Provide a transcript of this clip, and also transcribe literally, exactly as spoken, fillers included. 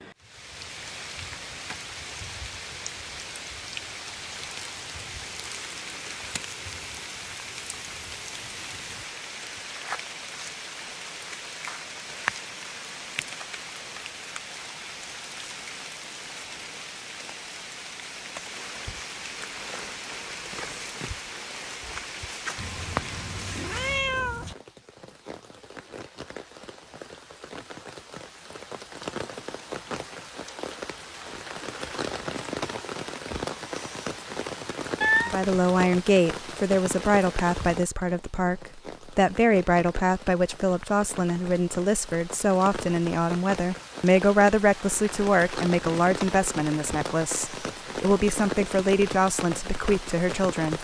By the low iron gate, for there was a bridle path by this part of the park, that very bridle path by which Philip Jocelyn had ridden to Lisford so often in the autumn weather. May go rather recklessly to work and make a large investment in this necklace. It will be something for Lady Jocelyn to bequeath to her children,